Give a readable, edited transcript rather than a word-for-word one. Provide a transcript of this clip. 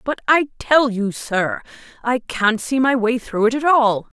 But I tell you, sir, I can't see my way through it at all.